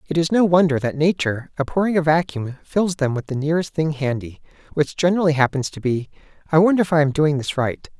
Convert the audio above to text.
It is no wonder that nature, abhorring a vacuum, fills them with the nearest thing handy, which generally happens to be, "I wonder if I am doing this right."